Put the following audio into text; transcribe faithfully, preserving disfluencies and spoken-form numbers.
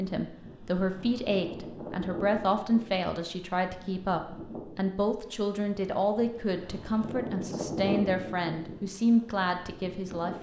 him, though her feet ached and her breath often failed as she tried to keep up; and both children did all they could to comfort and sustain their friend, who seemed glad to give his life for them.